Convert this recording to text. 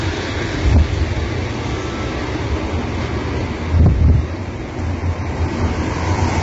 (no speech)